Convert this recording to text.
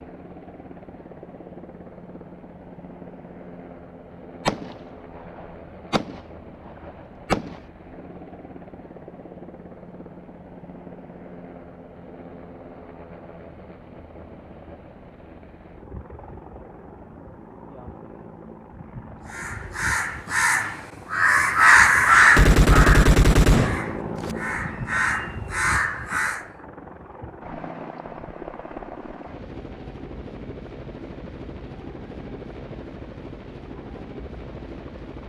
(no speech)